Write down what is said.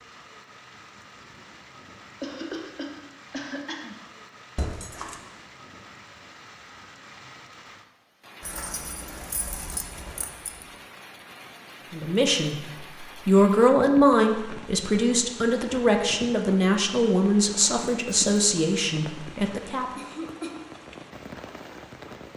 The mission, Your Girl and Mine, is produced under the direction of the National Women's Suffrage Association at the Capitol.